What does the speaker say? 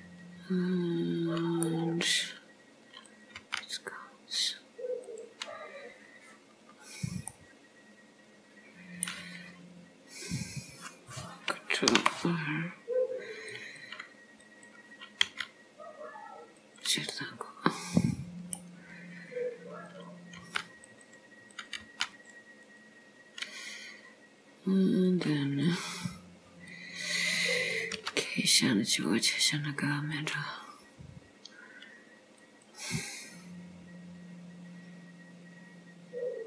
And let's go. Control R. Certo. And then可以想得起我就想那个面着。